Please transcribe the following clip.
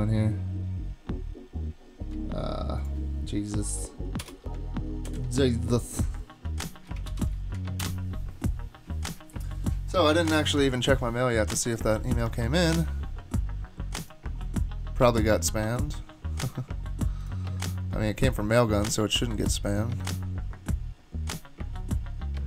on here. Jesus. So I didn't actually even check my mail yet to see if that email came in. Probably got spammed. I mean, it came from Mailgun, so it shouldn't get spammed.